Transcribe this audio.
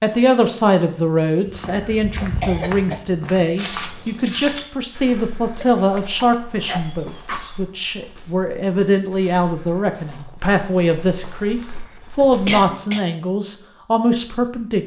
At the other side of the road, at the entrance of Ringstead Bay, you could just perceive a flotilla of shark-fishing boats, which were evidently out of the reckoning. The pathway of this creek, full of knots and angles, almost perpendicular,